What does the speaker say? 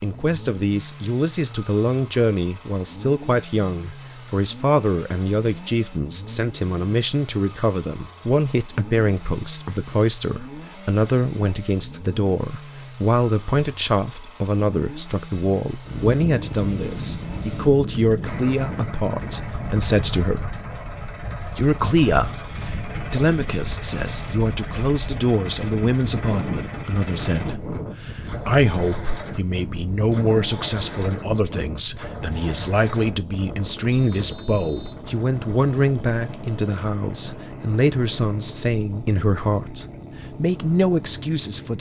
In quest of these, Ulysses took a long journey while still quite young, for his father and the other chieftains sent him on a mission to recover them. One hit a bearing post of the cloister, another went against the door, while the pointed shaft of another struck the wall. When he had done this, he called Euryclea apart, and said to her, "Euryclea, Telemachus says you are to close the doors of the women's apartment." Another said, "I hope he may be no more successful in other things than he is likely to be in stringing this bow." She went wandering back into the house, and laid her sons, saying in her heart, "Make no excuses for